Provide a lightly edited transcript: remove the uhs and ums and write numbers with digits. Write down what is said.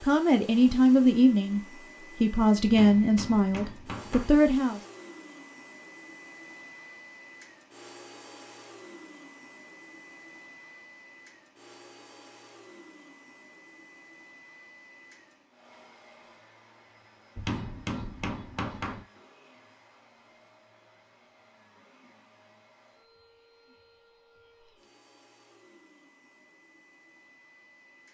Come at any time of the evening." He paused again and smiled. "The third house."